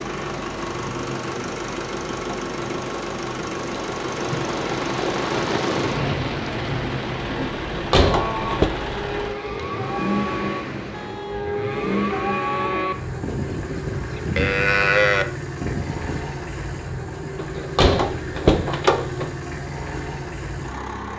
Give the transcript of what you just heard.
(no speech)